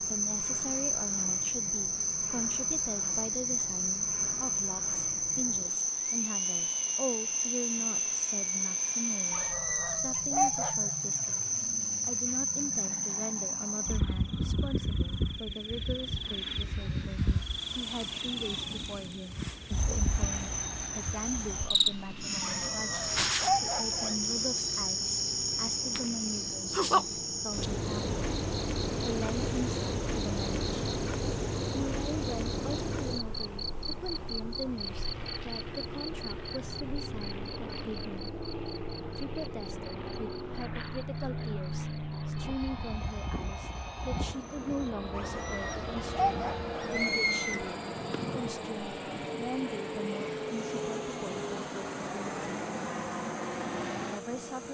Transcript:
The necessary ornament should be contributed by the design of locks, hinges, and handles. Oh, fear not, said Maximilian, stopping at a short distance. I do not intend to render another man responsible for the rigorous fate reserved for me. He had 3 days before him to inform the Grand Duke of the matrimonial project, to open Rudolph's eyes as to the maneuvers of Tonkin family, to lend himself to the marriage. Murray went also to the notary, who confirmed the news that the contract was to be signed that evening. She protested, with hypocritical tears streaming from her eyes, that she could no longer support the constraint in which she lived. Constraint rendered the more insupportable by her pregnancy. Never suffered